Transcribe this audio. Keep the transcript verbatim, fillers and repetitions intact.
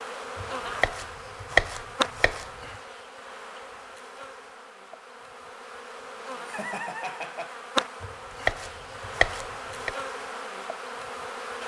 (no speech)